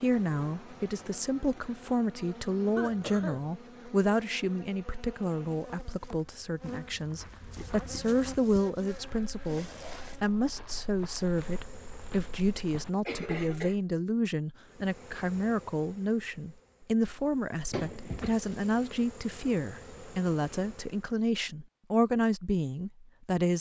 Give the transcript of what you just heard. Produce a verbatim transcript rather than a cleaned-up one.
Here now, it is the simple conformity to law in general, without assuming any particular law applicable to certain actions, that serves the will as its principle, and must so serve it, if duty is not to be a vain delusion and a chimerical notion. In the former aspect it has an analogy to fear, in the latter to inclination. Organized being, i.e.